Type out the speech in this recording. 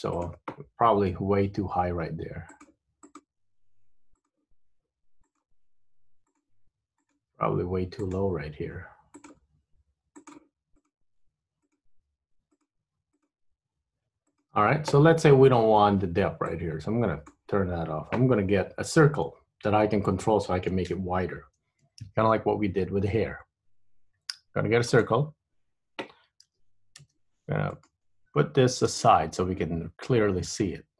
So probably way too high right there. Probably way too low right here. All right, so let's say we don't want the depth right here. So I'm gonna turn that off. I'm gonna get a circle that I can control so I can make it wider. Kind of like what we did with the hair. Gonna get a circle. Gonna put this aside so we can clearly see it.